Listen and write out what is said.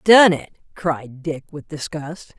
"Done it!" cried Dick with disgust.